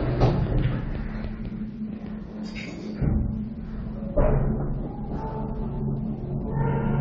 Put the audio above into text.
(no speech)